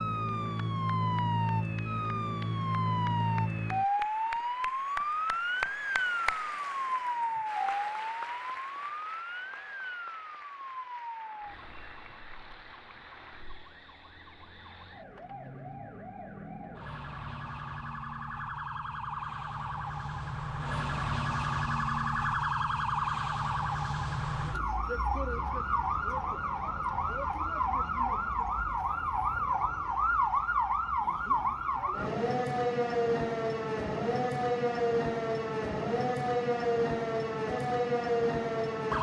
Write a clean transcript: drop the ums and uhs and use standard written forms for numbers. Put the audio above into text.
(no speech)